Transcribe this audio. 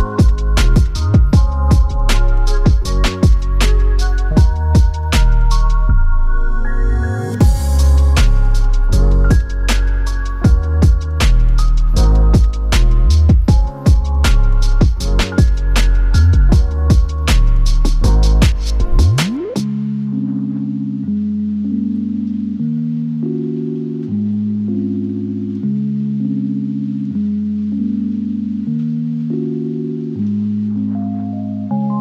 (no speech)